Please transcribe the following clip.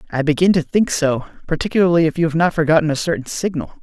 I begin to think so, particularly if you have not forgotten a certain signal.